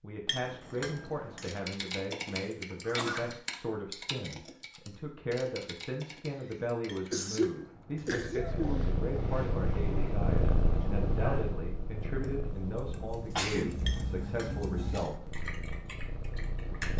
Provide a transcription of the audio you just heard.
We attached great importance to having the bags made of the very best sort of skin, and took care that the thin skin of the belly was removed. These biscuits formed a great part of our daily diet, and undoubtedly contributed in no small degree to the successful result.